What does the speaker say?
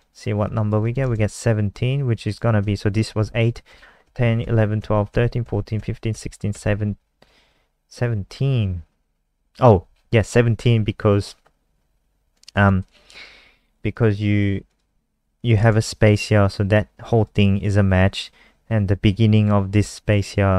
See what number we get. We get 17, which is gonna be, so this was 8, 10, 11, 12, 13, 14, 15, 16, 17. Oh, yeah, 17 because you have a space here, so that whole thing is a match, and the beginning of this space here